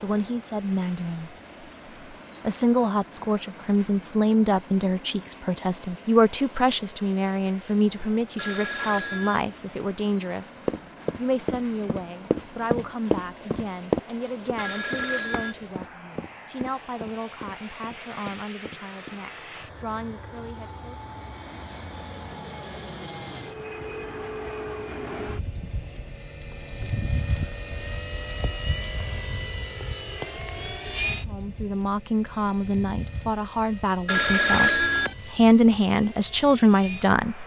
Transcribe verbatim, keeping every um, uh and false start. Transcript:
but when he said Mandarin, a single hot scorch of crimson flamed up into her cheeks, protesting. "You are too precious to me, Marian, for me to permit you to risk health and life if it were dangerous. You may send me away, but I will come back again and yet again until you have learned to welcome me." She knelt by the little cot and passed her arm under the child's neck, drawing the curly head close to her. Home through the mocking calm of the night, fought a hard battle with himself, hand in hand, as children might have done.